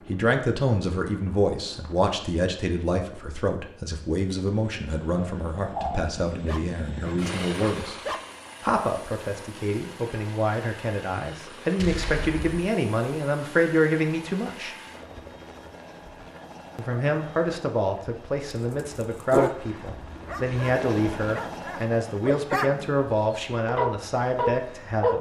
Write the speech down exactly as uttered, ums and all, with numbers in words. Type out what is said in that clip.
He drank the tones of her even voice and watched the agitated life of her throat as if waves of emotion had run from her heart to pass out into the air in her reasonable words. "Papa," protested Katie, opening wide her candid eyes, "I didn't expect you to give me any money, and I'm afraid you're giving me too much." And from him, hardest of all, took place in the midst of a crowd of people. Then he had to leave her, and as the wheels began to revolve, she went out on the side deck to have